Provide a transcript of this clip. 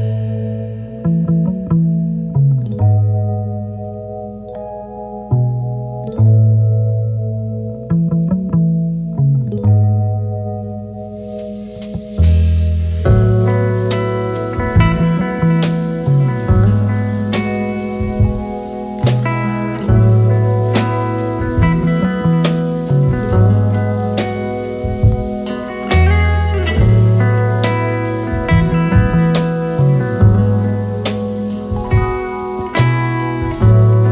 (no speech)